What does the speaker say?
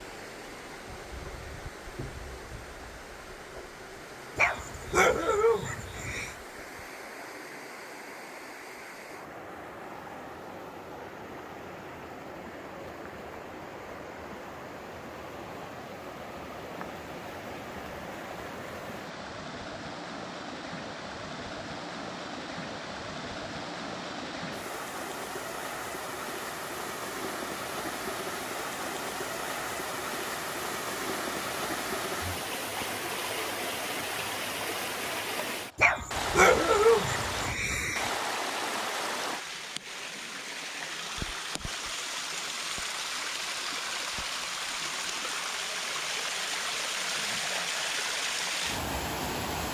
(no speech)